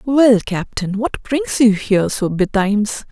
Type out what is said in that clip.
Well, Captain, what brings you here so betimes?